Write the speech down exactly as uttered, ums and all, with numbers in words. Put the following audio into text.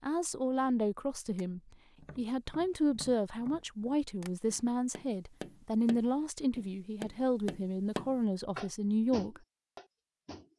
As Orlando crossed to him, he had time to observe how much whiter was this man's head than in the last interview he had held with him in the coroner's office in New York.